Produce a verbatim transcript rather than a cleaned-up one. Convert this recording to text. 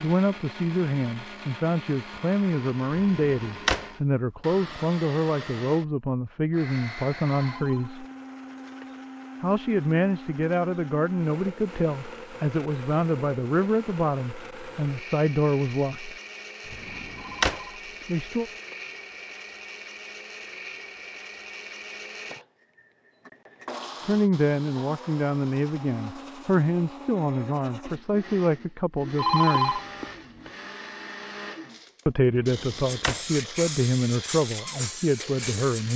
He went up to seize her hand, and found she was clammy as a marine deity, and that her clothes clung to her like the robes upon the figures in the Parthenon frieze. How she had managed to get out of the garden nobody could tell, as it was bounded by the river at the bottom, and the side door was locked. They strolled. Turning then and walking down the nave again, her hand still on his arm, precisely like a couple just married. Palpitated at the thought that she had fled to him in her trouble, as he had fled to her in his.